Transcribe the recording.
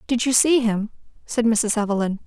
"Did you see him?" said Mrs. Evelyn.